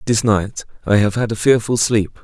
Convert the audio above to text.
This night I have had a fearful sleep.